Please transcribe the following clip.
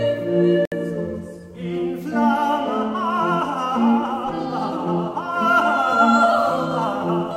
(no speech)